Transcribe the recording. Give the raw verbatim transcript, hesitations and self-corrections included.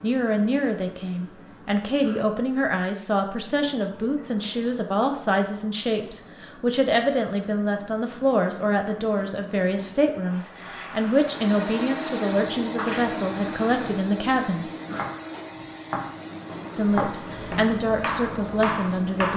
Nearer and nearer they came, and Katy, opening her eyes, saw a procession of boots and shoes of all sizes and shapes, which had evidently been left on the floors or at the doors of various staterooms, and which, in obedience to the lurchings of the vessel, had collected in the cabin. The lips and the dark circles lessened under the